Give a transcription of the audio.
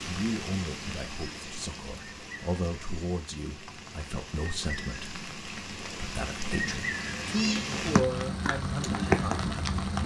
You only could I hope for succor, although towards you I felt no sentiment but that of hatred. 2 or 500.